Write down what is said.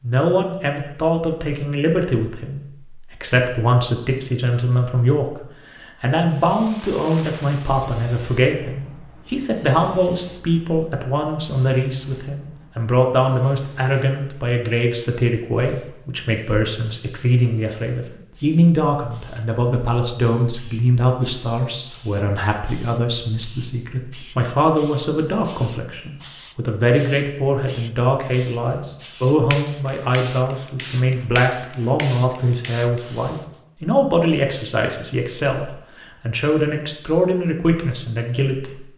No one ever thought of taking a liberty with him, except once a tipsy gentleman from York, and I'm bound to own that my papa never forgave him. He set the humblest people at once on their ease with him, and brought down the most arrogant by a grave satiric way, which made persons exceedingly afraid of him. Evening darkened, and above the palace domes gleamed out the stars, where unhappily others missed the secret. My father was of a dark complexion, with a very great forehead and dark hazel eyes, overhung by eyebrows which remained black long after his hair was white. In all bodily exercises he excelled, and showed an extraordinary quickness and agility.